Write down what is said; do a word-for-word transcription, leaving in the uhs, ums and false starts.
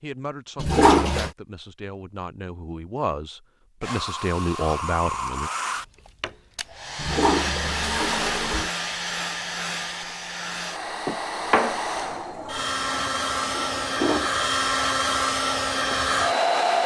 He had muttered something to the effect that Missus Dale would not know who he was, but Missus Dale knew all about him. And